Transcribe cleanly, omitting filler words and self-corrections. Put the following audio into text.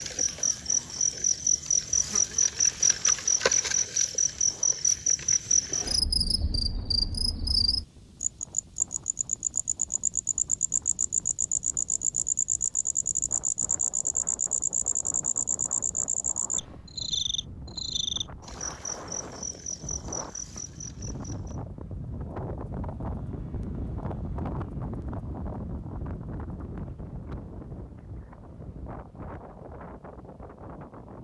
(no speech)